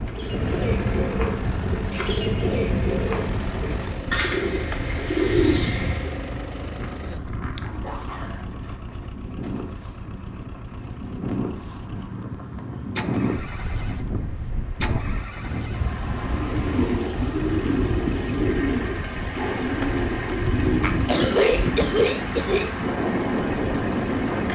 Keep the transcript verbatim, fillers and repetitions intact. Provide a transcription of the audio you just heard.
(no speech)